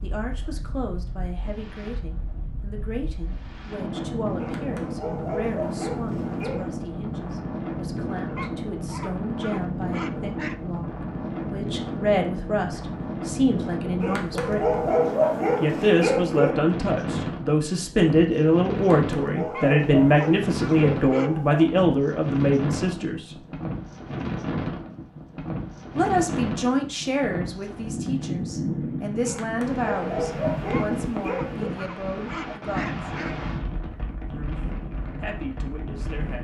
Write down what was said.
The arch was closed by a heavy grating, and the grating, which, to all appearance, rarely swung on its rusty hinges, was clamped to its stone jamb by a thick block, which, red with rust, seemed like an enormous brick. Yet this was left untouched, though suspended in a little oratory that had been magnificently adorned by the elder of the maiden sisters. Let us be joint sharers with these teachers, and this land of ours once more be the abode of gods. Happy to witness their